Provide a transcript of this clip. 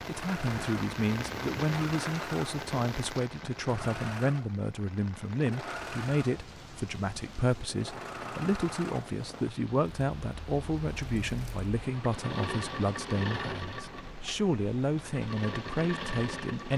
It happened through these means that when he was in course of time persuaded to trot up and rend the murderer limb from limb, he made it, for dramatic purposes, a little too obvious that he worked out that awful retribution by licking butter off his blood-stained hands. Surely a low thing and a depraved taste in